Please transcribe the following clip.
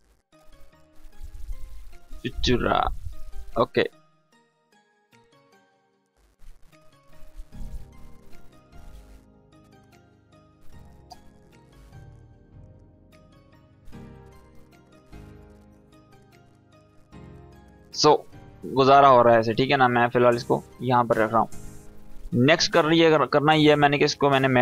Jujur. Oke. सो गुजारा हो रहा है ऐसे, ठीक है ना। मैं फिलहाल इसको यहाँ पर रख रहा हूँ। नेक्स्ट करना ये है मैंने कि इसको मैंने